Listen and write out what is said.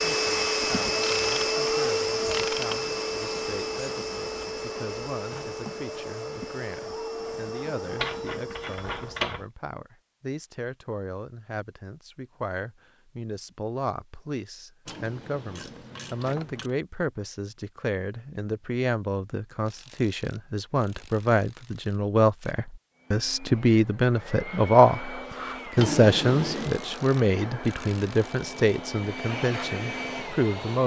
people travel not temporarily south of the Strait legislature because one is a creature of grand, and the other the exponent of sovereign power. These territorial inhabitants require municipal law, police, and government. Among the great purposes declared in the preamble of the Constitution is one to provide for the general welfare, this to be the benefit of all. Concessions which were made between the different states in the convention approved the motion.